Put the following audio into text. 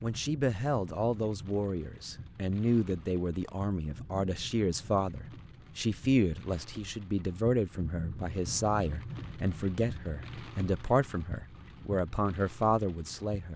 When she beheld all those warriors and knew that they were the army of Ardashir's father, she feared lest he should be diverted from her by his sire and forget her and depart from her, whereupon her father would slay her.